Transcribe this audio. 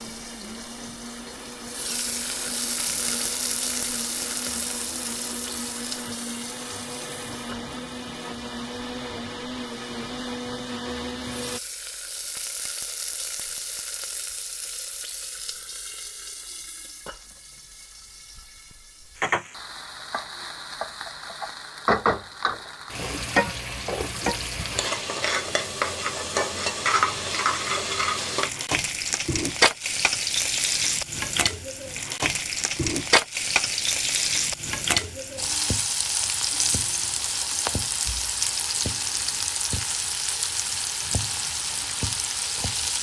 (no speech)